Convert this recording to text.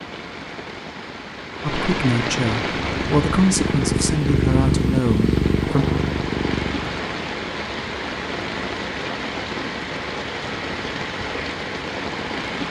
Her quick nature, or the consequence of sending her out alone from